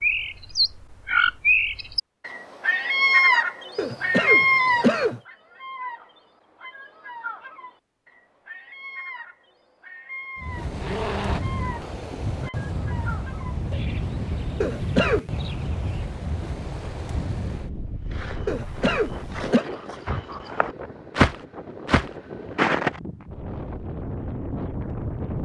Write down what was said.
(no speech)